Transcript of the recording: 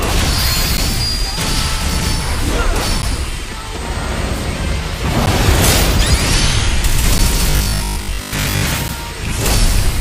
(no speech)